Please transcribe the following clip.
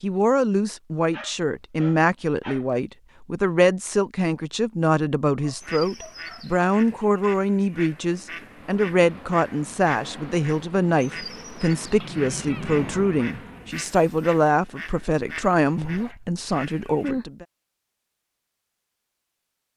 He wore a loose white shirt, immaculately white, with a red silk handkerchief knotted about his throat, brown corduroy knee breeches, and a red cotton sash with the hilt of a knife conspicuously protruding. She stifled a laugh of prophetic triumph and sauntered over to bed.